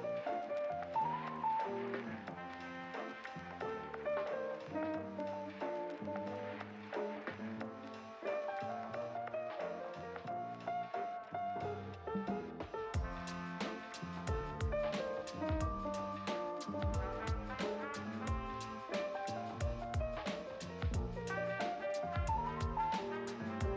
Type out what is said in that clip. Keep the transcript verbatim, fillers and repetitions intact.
(no speech)